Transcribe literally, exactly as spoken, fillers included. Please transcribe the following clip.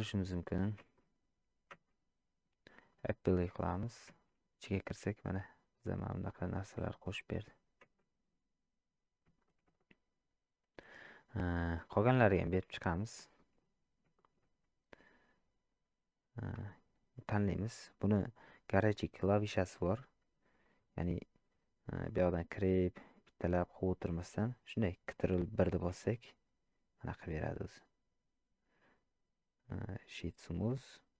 Qilishimiz mumkin. Apply qilamiz. Ichiga kirsak, mana bizga mana bunaqa narsalar qo'shib berdi. Ha, qolganlariga ham berib chiqamiz. Ha, tanlaymiz. Buni garajik klavishasi bor. Ya'ni bu yoqdan kirib, bittalab qo'yib o'tirmasdan shunday Ctrl bir deb bossak, mana qilib beradi o'zi. Sheet smooth